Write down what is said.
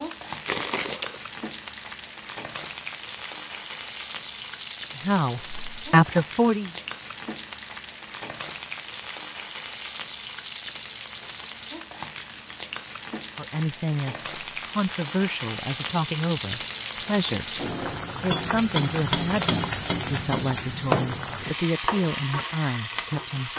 How? After 40. For anything as controversial as a talking over pleasures. There's something to it, he felt like retorting, but the appeal in her eyes kept him